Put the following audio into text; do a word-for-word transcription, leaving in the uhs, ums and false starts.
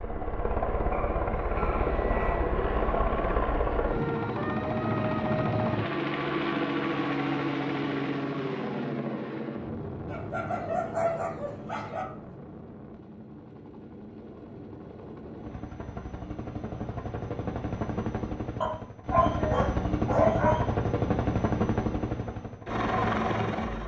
(no speech)